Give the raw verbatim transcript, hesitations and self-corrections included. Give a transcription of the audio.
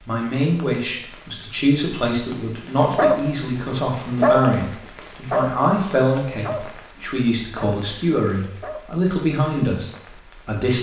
My main wish was to choose a place that would not be easily cut off from the barrier, with my eye fell on a cape which we used to call the Stewarry, a little behind us, a distance